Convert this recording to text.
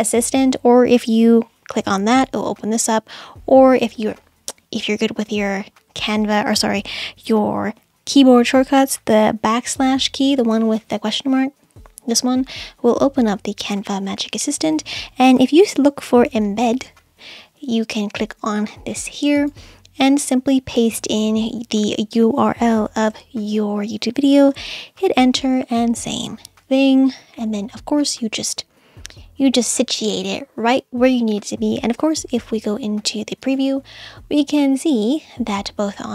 assistant, or if you click on that, it'll open this up. Or if you're good with your your keyboard shortcuts, the / key, the one with the question mark, this one will open up the Canva Magic Assistant. And if you look for embed, you can click on this here and simply paste in the URL of your YouTube video, hit enter, and same thing. And then of course you just situate it right where you need it to be. And of course, if we go into the preview, we can see that both on